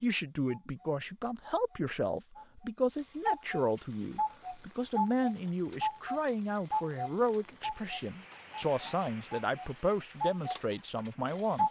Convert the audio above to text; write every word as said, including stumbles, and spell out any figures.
You should do it because you can't help yourself, because it's natural to you, because the man in you is crying out for heroic expression. Saw signs that I proposed to demonstrate some of my wants.